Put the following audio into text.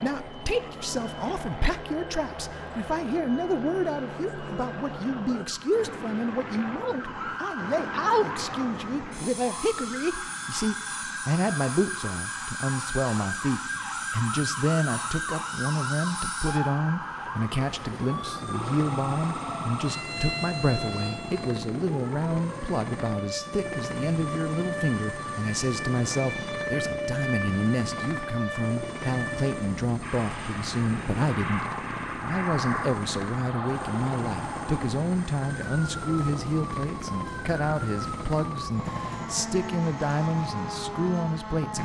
Now, take yourself off and pack your traps. And if I hear another word out of you about what you'll be excused from and what you won't, I'll excuse you with a hickory. You see, I had my boots on to unswell my feet, and just then I took up one of them to put it on, and I catched a glimpse of the heel bottom and just took my breath away. It was a little round plug about as thick as the end of your little finger, and I says to myself, there's a diamond in the nest you've come from. Hal Clayton dropped off pretty soon, but I didn't. I wasn't ever so wide awake in my life. Took his own time to unscrew his heel plates and cut out his plugs and stick in the diamonds and screw on his plates.